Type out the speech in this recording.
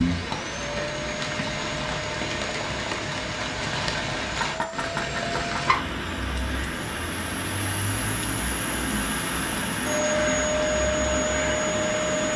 (no speech)